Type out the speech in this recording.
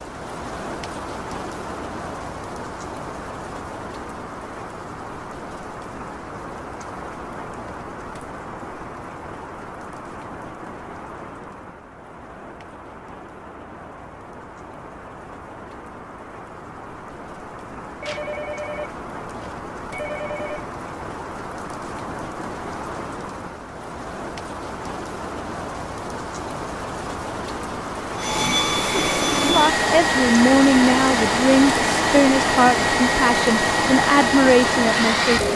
Every morning now with wings, sternness, heart, compassion, and admiration at my face.